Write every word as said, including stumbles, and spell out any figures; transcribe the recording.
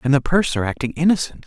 and the purser acting innocent.